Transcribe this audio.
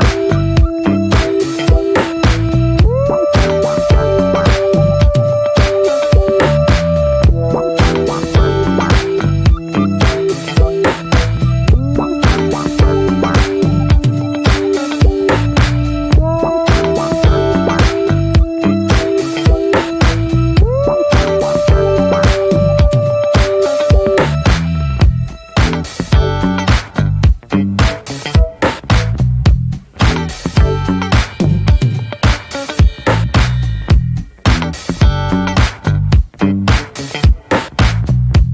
(no speech)